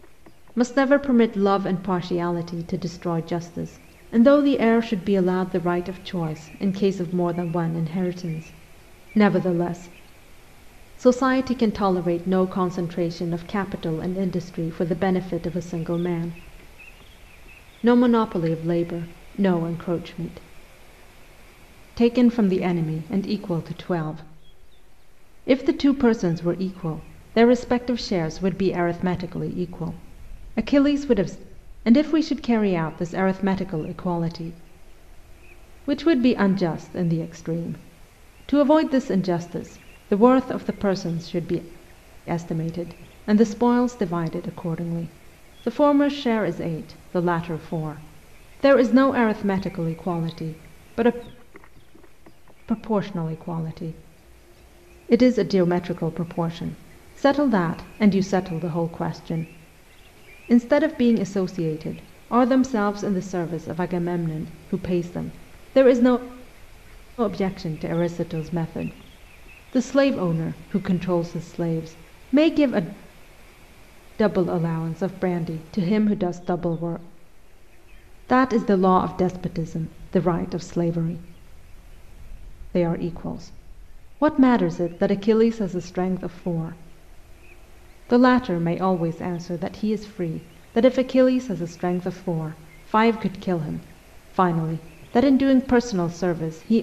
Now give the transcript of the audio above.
must never permit love and partiality to destroy justice, and though the heir should be allowed the right of choice in case of more than one inheritance, nevertheless, society can tolerate no concentration of capital and industry for the benefit of a single man. No monopoly of labour, no encroachment. Taken from the enemy and equal to 12. If the two persons were equal, their respective shares would be arithmetically equal. Achilles would have, and if we should carry out this arithmetical equality, which would be unjust in the extreme, to avoid this injustice, the worth of the persons should be estimated, and the spoils divided accordingly. The former's share is 8, the latter 4. There is no arithmetical equality, but a proportional equality. It is a geometrical proportion. Settle that, and you settle the whole question. Instead of being associated, are themselves in the service of Agamemnon, who pays them. There is no objection to Aristotle's method. The slave owner, who controls his slaves, may give a double allowance of brandy to him who does double work. That is the law of despotism, the right of slavery. They are equals. What matters it that Achilles has a strength of 4? The latter may always answer that he is free, that if Achilles has a strength of 4, 5 could kill him. Finally, that in doing personal service he